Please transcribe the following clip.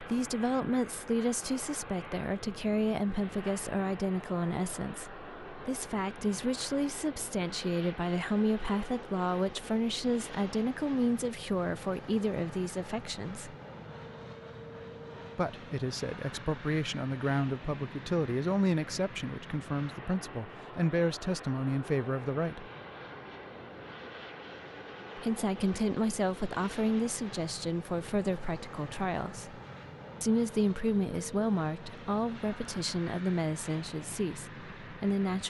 These developments lead us to suspect that Urticaria and pemphigus are identical in essence. This fact is richly substantiated by the homeopathic law, which furnishes identical means of cure for either of these affections. But, it is said, expropriation on the ground of public utility is only an exception which confirms the principle, and bears testimony in favor of the right. Hence I content myself with offering this suggestion for further practical trials. As soon as the improvement is well marked, all repetition of the medicine should cease, and the natural